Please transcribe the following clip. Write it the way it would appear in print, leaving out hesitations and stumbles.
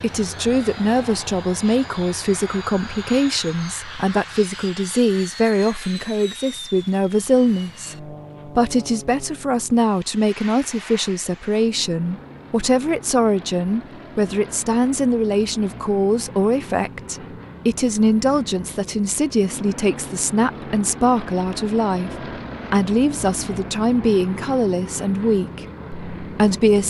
It is true that nervous troubles may cause physical complications, and that physical disease very often coexists with nervous illness. But it is better for us now to make an artificial separation. Whatever its origin, whether it stands in the relation of cause or effect, it is an indulgence that insidiously takes the snap and sparkle out of life, and leaves us for the time being colourless and weak. And be as